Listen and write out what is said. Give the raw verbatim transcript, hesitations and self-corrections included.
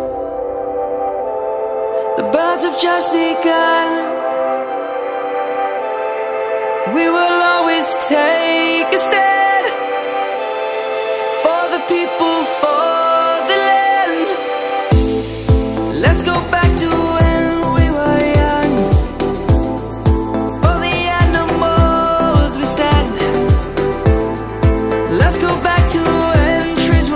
The birds have just begun. We will always take a stand for the people, for the land. Let's go back to when we were young. For the animals we stand. Let's go back to